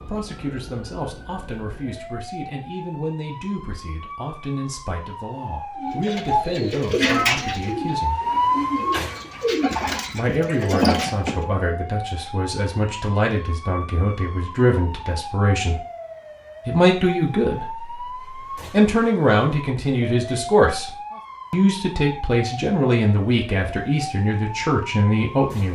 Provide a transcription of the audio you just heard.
Prosecutors themselves often refuse to proceed, and even when they do proceed, often in spite of the law, really defend those who ought to be accusing. By every word that Sancho uttered, the Duchess was as much delighted as Don Quixote was driven to desperation. It might do you good. And turning round, he continued his discourse. It used to take place generally in the week after Easter near the church in the Otni